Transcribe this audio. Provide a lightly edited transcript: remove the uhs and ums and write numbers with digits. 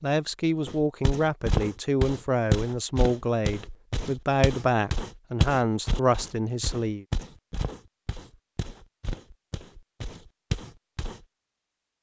Laevsky was walking rapidly to and fro in the small glade, with bowed back and hands thrust in his sleeves.